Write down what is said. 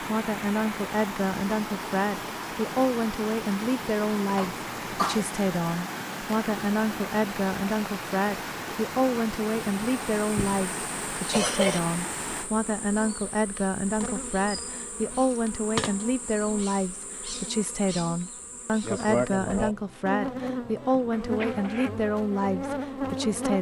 father and Uncle Edgar and Uncle Fred, they all went away and lived their own lives, but she stayed on. Mother and Uncle Edgar and Uncle Fred, they all went away and lived their own lives, but she stayed on. Mother and Uncle Edgar and Uncle Fred, they all went away and lived their own lives, but she stayed on. Uncle Edgar and Uncle Fred, they all went away and lived their own lives, but she stayed on.